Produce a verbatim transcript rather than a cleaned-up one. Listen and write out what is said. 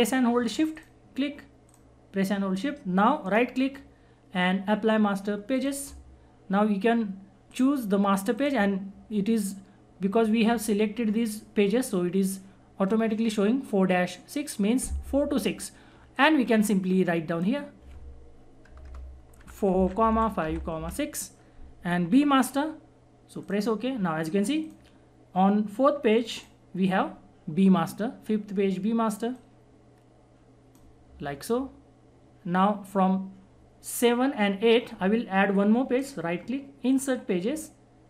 press and hold shift, click, press and hold shift. Now right click and apply master pages. Now you can choose the master page, and it is because we have selected these pages, so it is automatically showing four dash six, means four to six, and we can simply write down here four comma five comma six and be master. So press OK. Now as you can see, on fourth page we have be master, fifth page be master, like so. Now from seven and eight I will add one more page. Right click, insert pages,